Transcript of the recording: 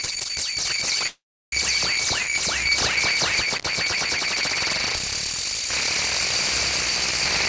(no speech)